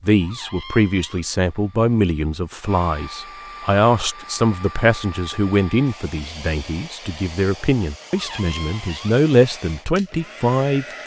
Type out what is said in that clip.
These were previously sampled by millions of flies. I asked some of the passengers who went in for these dainties to give their opinion. Waist measurement is no less than 25